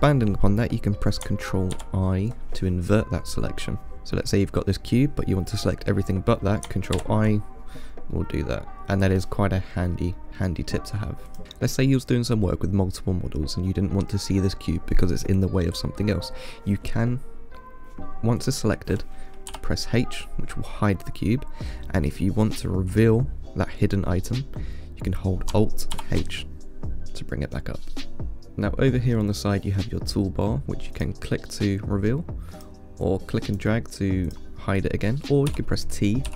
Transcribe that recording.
Expanding upon that, you can press Ctrl-I to invert that selection. So let's say you've got this cube, but you want to select everything but that, Ctrl-I will do that. And that is quite a handy tip to have. Let's say you was doing some work with multiple models and you didn't want to see this cube because it's in the way of something else. You can, once it's selected, press H, which will hide the cube, and if you want to reveal that hidden item, you can hold Alt-H to bring it back up. Now over here on the side you have your toolbar, which you can click to reveal, or click and drag to hide it again, or you can press T